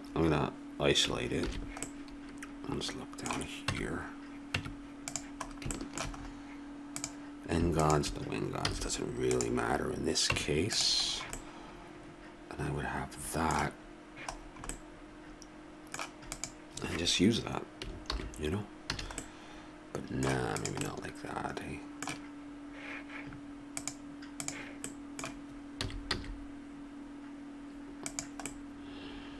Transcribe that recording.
I'm gonna isolate it. Let's look down here. N-gons, no N-gons, doesn't really matter in this case. And I would have that. And just use that, you know? But nah, maybe not like that, eh?